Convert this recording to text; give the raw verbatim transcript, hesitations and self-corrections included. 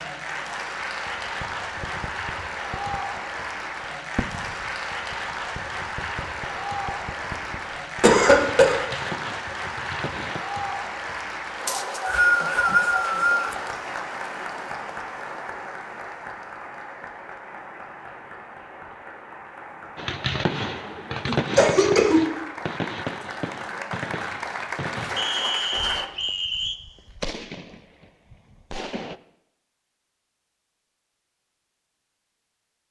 (no speech)